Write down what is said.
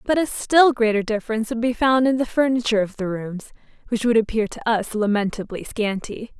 But a still greater difference would be found in the furniture of the rooms, which would appear to us lamentably scanty.